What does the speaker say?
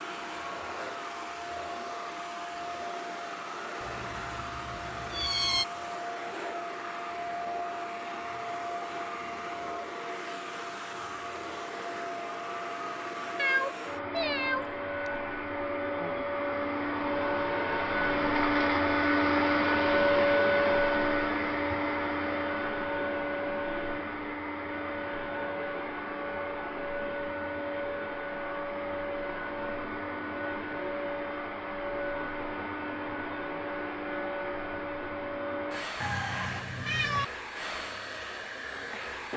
(no speech)